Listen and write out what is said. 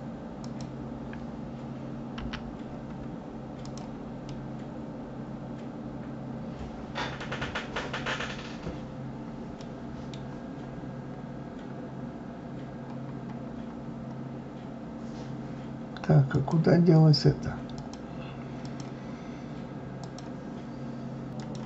Так, а куда делось это?